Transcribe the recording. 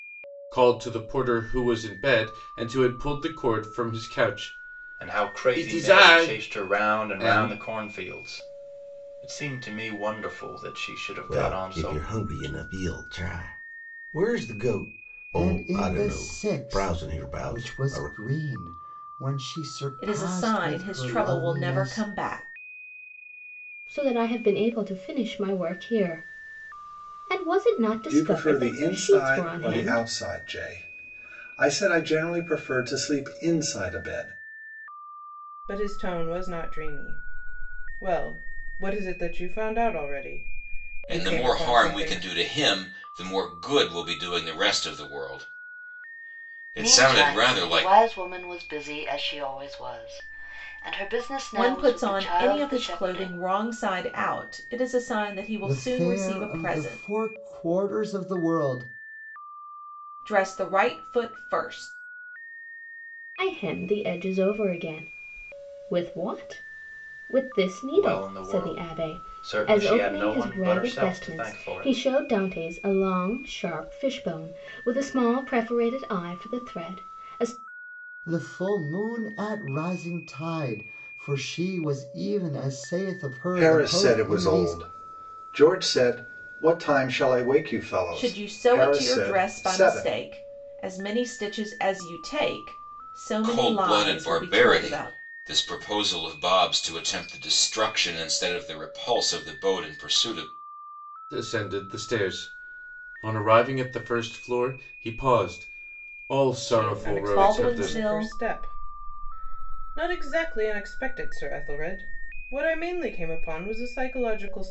called to the porter who was in bed, and who had pulled the cord from his couch. And how crazy Mary chased her round and round the cornfields. It seemed to me wonderful that she should have got on so... If you're hungry enough, you'll try. Where's the goat? Oh, I don't know. Browsing hereabouts. Which was green when she surpassed. It is a sign his trouble will never come back. So that I have been able to finish my work here. And was it not discovered that your sheets were on hand? Do you prefer the inside or the outside, Jay? I said I generally prefer to sleep inside a bed. But his tone was not dreamy. Well, what is it that you found out already? And the more harm we can do to him, the more good we'll be doing the rest of the world. It sounded rather like... The wise woman was busy as she always was. And her business now One puts on any of his clothing wrong side out. It is a sign that he will soon receive a present. The 4 quarters of the world. Dress the right foot first. I hem the edges over again. With what? With this needle, said the Abbé. As opening his ragged vestments, he showed Dantes a long, sharp fishbone, with a small perforated eye for the thread. The full moon at rising tide, for she was even as saith of her. Harris said it was old. George said, "What time shall I wake you fellows?" Should you sew it to your dress by mistake, as many stitches as you take, so many lives will be told about. This proposal of Bob's to attempt the destruction instead of the repulse of the boat in pursuit of... Ascended the stairs. On arriving at the first floor, he paused. All sorrowful roads have this first step. Not exactly unexpected, Sir Ethelred. What I mainly came upon was a psychological